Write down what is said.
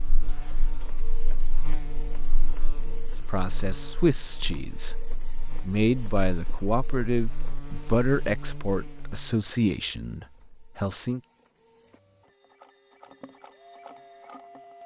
It's processed Swiss cheese, made by the Cooperative Butter Export Association, Helsinki.